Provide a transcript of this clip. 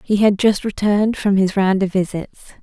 He had just returned from his round of visits.